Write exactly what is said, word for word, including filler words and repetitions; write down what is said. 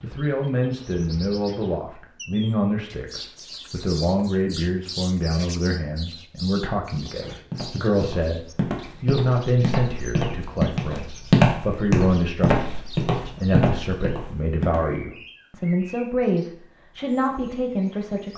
The three old men stood in the middle of the loft, leaning on their sticks, with their long gray beards flowing down over their hands, and were talking together. The girl said, "You have not been sent here to collect rents, but for your own destruction, and that the serpent may devour you." Someone so brave should not be taken for such a